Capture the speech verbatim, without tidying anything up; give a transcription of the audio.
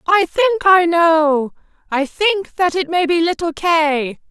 I think I know. I think that it may be little Kay.